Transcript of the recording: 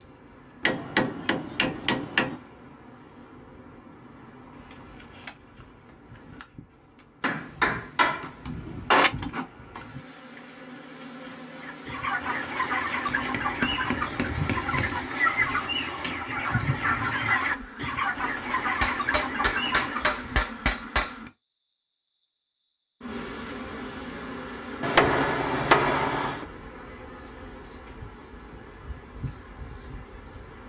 (no speech)